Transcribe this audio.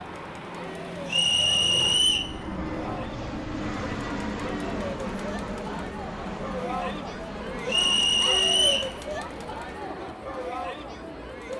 (no speech)